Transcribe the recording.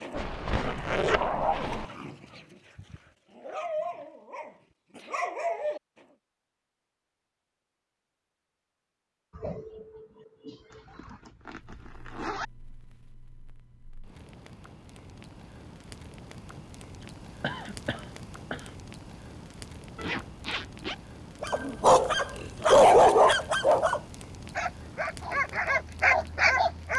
(no speech)